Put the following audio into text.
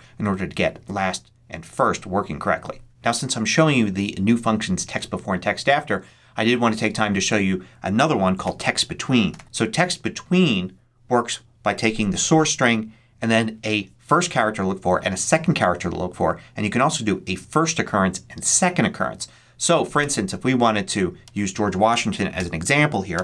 in order to get last and first working correctly. Now since I'm showing you the new functions text before and text after, I did want to take time to show you another one called text between. So text between works by taking the source string and then a first character to look for and a second character to look for. And you can also do a first occurrence and second occurrence. So for instance, if we wanted to use George Washington as an example here,